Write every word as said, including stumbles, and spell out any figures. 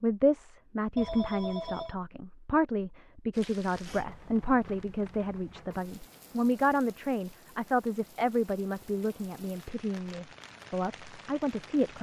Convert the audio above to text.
With this, Matthew's companion stopped talking, partly because he was out of breath, and partly because they had reached the buggy. When we got on the train, I felt as if everybody must be looking at me and pitying me. Well, I went to see it.